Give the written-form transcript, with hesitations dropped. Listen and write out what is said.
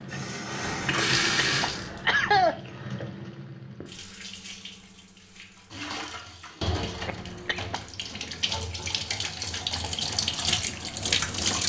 (no speech)